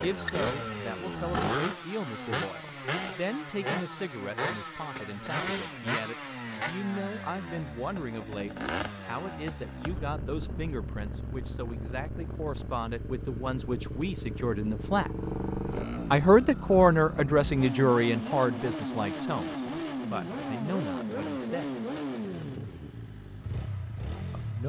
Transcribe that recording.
If so, that will tell us a great deal, Mr. Boyle. Then, taking a cigarette from his pocket and tapping it, he added, "You know, I've been wondering of late how it is that you got those fingerprints which so exactly corresponded with the ones which we secured in the flat." I heard the coroner addressing the jury in hard, businesslike tones, but I know not what he said.